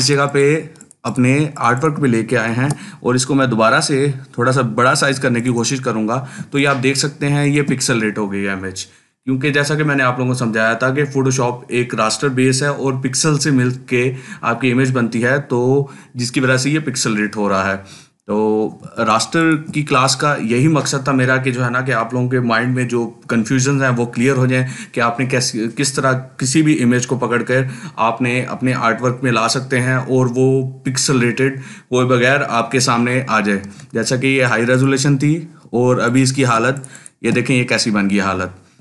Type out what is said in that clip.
इस जगह पे अपने आर्टवर्क पे लेके आए हैं और इसको मैं दोबारा से थोड़ा सा बड़ा साइज करने की कोशिश करूंगा। तो ये आप देख सकते हैं ये पिक्सल रेट हो गई है इमेज, क्योंकि जैसा कि मैंने आप लोगों को समझाया था कि फोटोशॉप एक रास्टर बेस है और पिक्सल से मिल के आपकी इमेज बनती है, तो जिसकी वजह से ये पिक्सल रेट हो रहा है। तो रास्टर की क्लास का यही मकसद था मेरा कि जो है ना कि आप लोगों के माइंड में जो कन्फ्यूजन हैं वो क्लियर हो जाएं कि आपने किस तरह किसी भी इमेज को पकड़कर आपने अपने आर्टवर्क में ला सकते हैं और वो पिक्सल रेटेड हुए बगैर आपके सामने आ जाए। जैसा कि ये हाई रेजोल्यूशन थी और अभी इसकी हालत ये देखें, ये कैसी बन गई हालत।